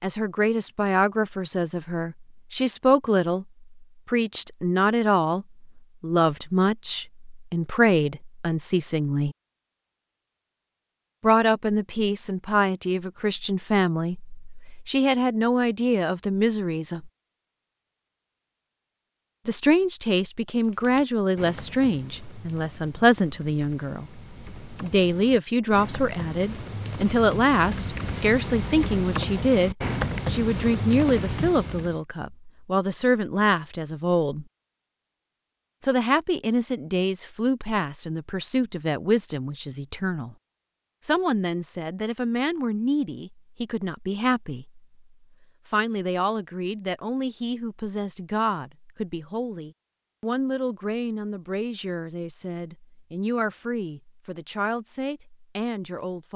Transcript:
As her greatest biographer says of her, she spoke little, preached not at all, loved much, and prayed unceasingly. Brought up in the peace and piety of a Christian family, she had had no idea of the miseries of. The strange taste became gradually less strange and less unpleasant to the young girl. Daily a few drops were added, until at last, scarcely thinking what she did, she would drink nearly the fill of the little cup, while the servant laughed as of old. So the happy innocent days flew past in the pursuit of that wisdom which is eternal. Someone then said that if a man were needy, he could not be happy. Finally they all agreed that only he who possessed God could be holy. One little grain on the brazier, they said, and you are free, for the child's sake and your old